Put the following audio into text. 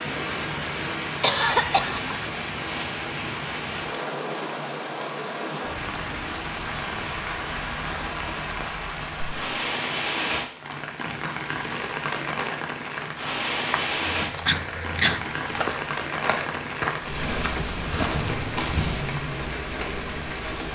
(no speech)